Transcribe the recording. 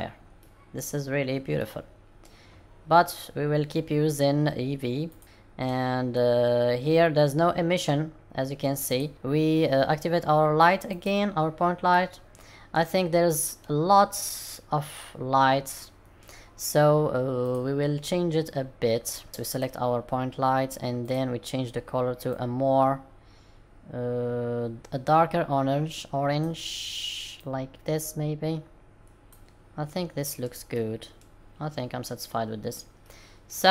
This is really beautiful, but we will keep using EV. And here there's no emission, as you can see. We activate our light again, our point light. I think there's lots of lights, so we will change it a bit. So we select our point light and then we change the color to a more a darker orange, like this maybe. I think this looks good. I think I'm satisfied with this. So